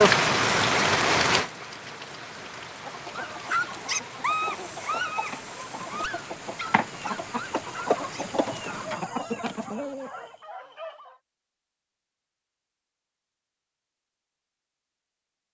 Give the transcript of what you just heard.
(no speech)